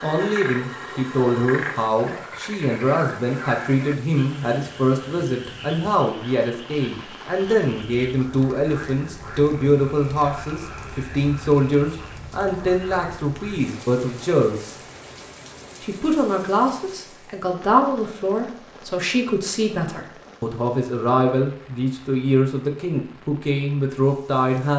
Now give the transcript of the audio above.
On leaving, he told her how she and her husband had treated him at his first visit and how he had escaped, and then gave them 2 elephants, 2 beautiful horses, 15 soldiers, and 10 lakhs rupees worth of jewels. She put on her glasses and got down on the floor so she could see better. Of his arrival reached the ears of the king, who came with rope tied hands